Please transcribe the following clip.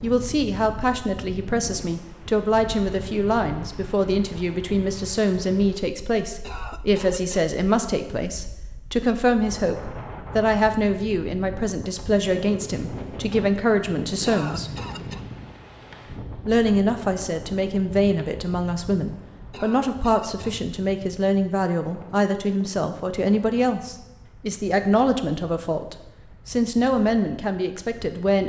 You will see how passionately he presses me to oblige him with a few lines before the interview between Mr. Solmes and me takes place, if, as he says, it must take place, to confirm his hope that I have no view in my present displeasure against him to give encouragement to Solmes. Learning enough, I said, to make him vain of it among us women, but not of parts sufficient to make his learning valuable either to himself or to anybody else, is the acknowledgement of a fault, since no amendment can be expected when